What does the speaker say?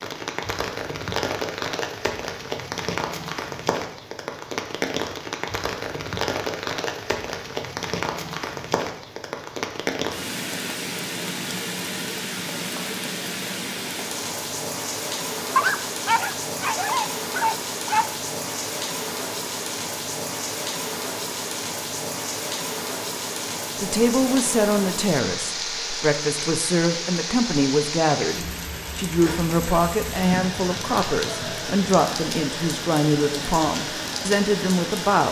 The table was set on the terrace. Breakfast was served and the company was gathered. She drew from her pocket a handful of coppers and dropped them into his grimy little palm, presented them with a bow,